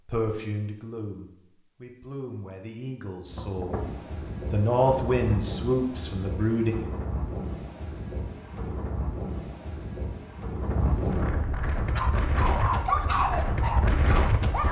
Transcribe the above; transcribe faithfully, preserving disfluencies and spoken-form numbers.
Perfumed gloom, we bloom where the eagles soar. The north wind swoops from the brooding